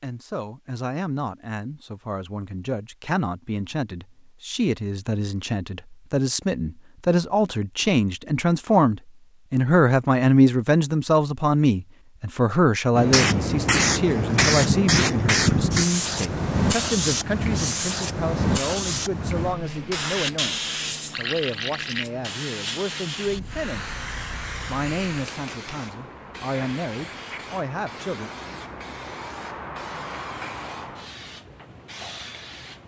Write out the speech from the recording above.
And so, as I am not, and, so far as one can judge, cannot be enchanted, she it is that is enchanted, that is smitten, that is altered, changed, and transformed. In her have my enemies revenged themselves upon me, and for her shall I live in ceaseless tears until I see me in her pristine state. Customs of countries and princes' palaces are only good so long as they give no annoyance. The way of washing they have here is worse than doing penance. My name is Sancho Panza. I am married. I have children.